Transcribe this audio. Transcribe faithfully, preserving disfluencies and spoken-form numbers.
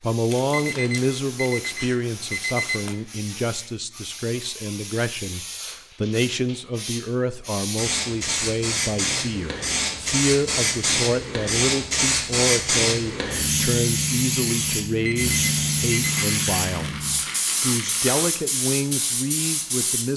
From a long and miserable experience of suffering, injustice, disgrace, and aggression, the nations of the earth are mostly swayed by fear. Fear of the sort that a little cheap oratory turns easily to rage, hate, and violence, whose delicate wings wreathed with the